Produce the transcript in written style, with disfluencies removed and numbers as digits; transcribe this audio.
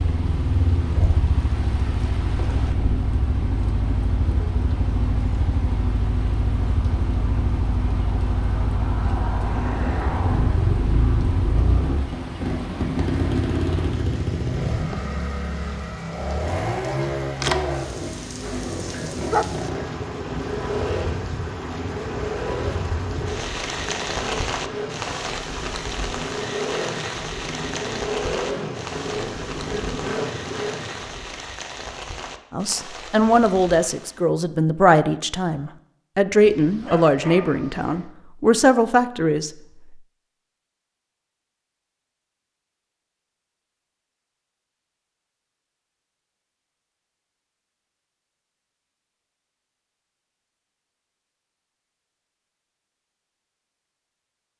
And one of Old Essex girls had been the bride each time. At Drayton, a large neighboring town, were several factories.